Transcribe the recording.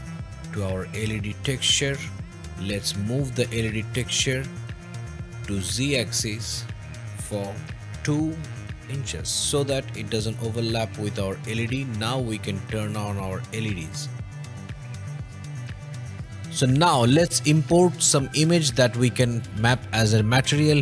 to our LED texture. Let's move the LED texture to Z-axis for 2 inches so that it doesn't overlap with our LED. Now we can turn on our LEDs. So now let's import some image that we can map as a material